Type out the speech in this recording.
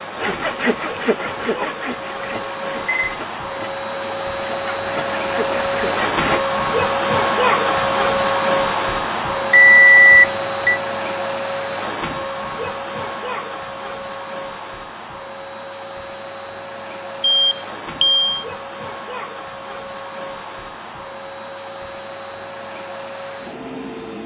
(no speech)